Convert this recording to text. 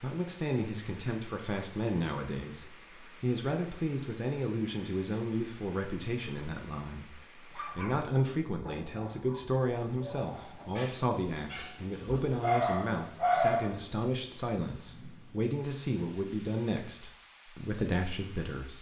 Notwithstanding his contempt for fast men nowadays, he is rather pleased with any allusion to his own youthful reputation in that line, and not unfrequently tells a good story on himself. All saw the act, and with open eyes and mouth sat in astonished silence, waiting to see what would be done next, with a dash of bitters.